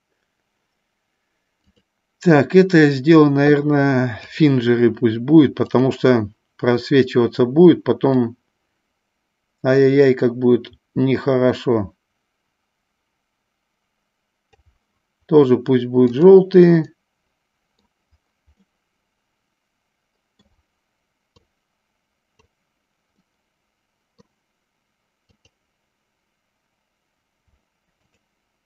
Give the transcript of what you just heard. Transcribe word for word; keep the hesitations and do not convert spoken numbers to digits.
Так, это я сделаю, наверное, финджеры пусть будет, потому что просвечиваться будет, потом ай-яй-яй, как будет нехорошо. Тоже пусть будут желтые.